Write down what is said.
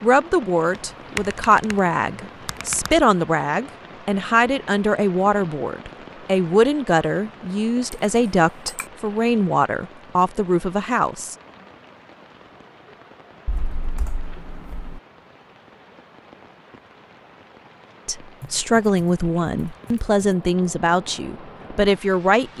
Rub the wart with a cotton rag. Spit on the rag and hide it under a water board, a wooden gutter used as a duct for rainwater off the roof of a house. Struggling with one. Unpleasant things about you, but if you're right,